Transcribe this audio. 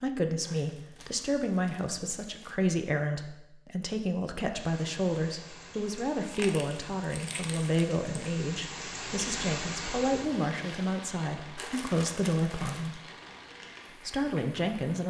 My goodness me, disturbing my house with such a crazy errand, and taking old Ketch by the shoulders, who was rather feeble and tottering from lumbago and age, Mrs. Jenkins politely marshaled him outside and closed the door upon him. Startling Jenkins and